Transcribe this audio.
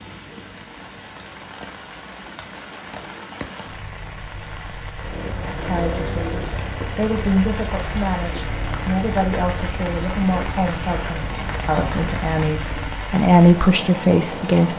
I understand. Everything is difficult to manage, and everybody else was feeling a little more apologetic. Into Annie's, and Annie pushed her face against